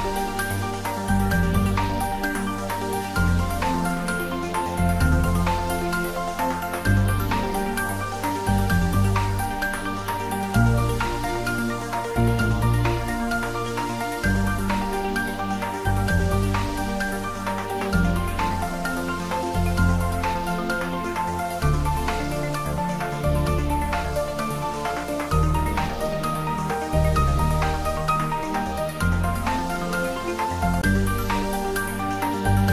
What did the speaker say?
(no speech)